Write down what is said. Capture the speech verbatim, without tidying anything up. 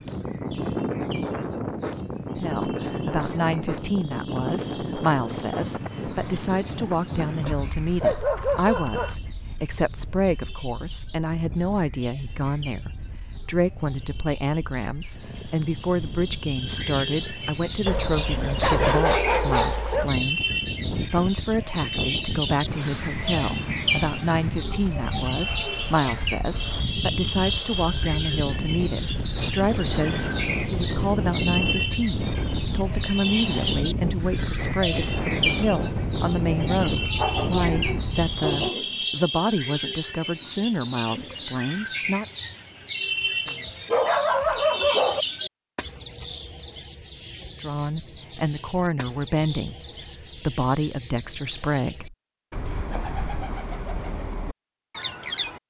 About nine fifteen that was, Miles says, but decides to walk down the hill to meet it. I was, except Sprague, of course, and I had no idea he'd gone there. Drake wanted to play anagrams, and before the bridge game started, I went to the trophy room to get the box, Miles explained. He phones for a taxi to go back to his hotel. About nine fifteen that was, Miles says, but decides to walk down the hill to meet it. The driver says he was called about nine fifteen. Told to come immediately and to wait for Sprague at the foot of the hill on the main road. Why, that the the body wasn't discovered sooner, Miles explained. Not... drawn, and the coroner were bending. The body of Dexter Sprague.